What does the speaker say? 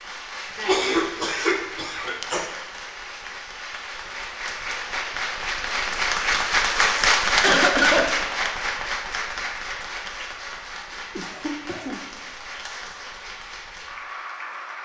Right.